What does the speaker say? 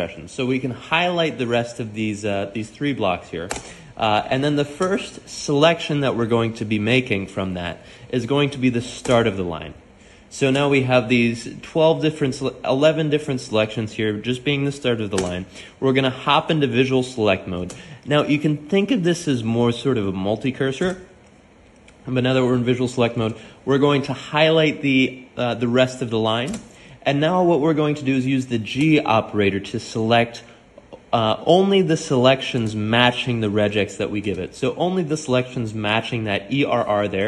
So we can highlight the rest of these 3 blocks here. And then the first selection that we're going to be making from that is going to be the start of the line. So now we have these 11 different selections here, just being the start of the line. We're going to hop into visual select mode. Now you can think of this as more sort of a multi-cursor. But now that we're in visual select mode, we're going to highlight the rest of the line. And now what we're going to do is use the G operator to select only the selections matching the regex that we give it. So only the selections matching that ERR there.